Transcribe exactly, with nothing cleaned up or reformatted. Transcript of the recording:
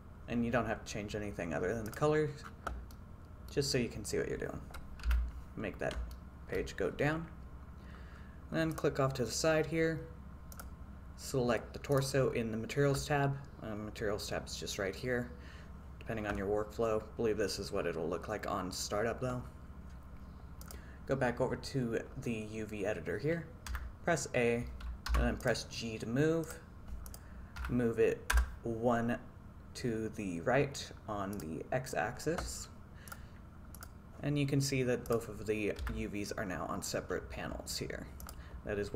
And you don't have to change anything other than the color, just so you can see what you're doing. Make that page go down. Then click off to the side here. Select the torso in the Materials tab. Um, Materials tab is just right here, depending on your workflow. I believe this is what it'll look like on startup though. Go back over to the U V editor here. Press A, and then press G to move. Move it one to the right on the x-axis. And you can see that both of the U Vs are now on separate panels here. That is